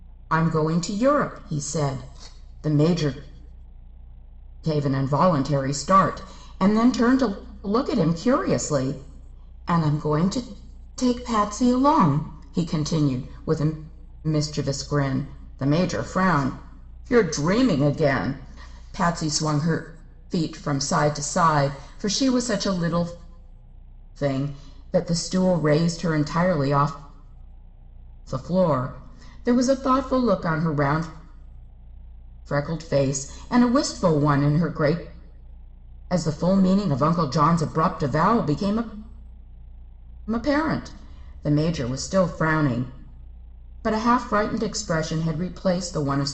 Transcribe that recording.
"I'm going to Europe," he said. The Major gave an involuntary start, and then turned to look at him curiously. "And I'm going to take Patsy along," he continued, with a mischievous grin. The Major frowned. "You're dreaming again." Patsy swung her feet from side to side, for she was such a little thing that the stool raised her entirely off the floor. There was a thoughtful look on her round, freckled face, and a wistful one in her great, as the full meaning of Uncle John's abrupt avowal became apparent. The Major was still frowning, but a half-frightened expression had replaced the one of